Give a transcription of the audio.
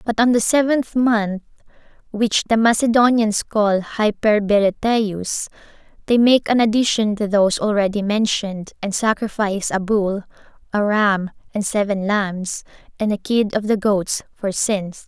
But on the 7th month, which the Macedonians call Hyperbereteus, they make an addition to those already mentioned and sacrifice a bull, a ram, and 7 lambs, and a kid of the goats for sins.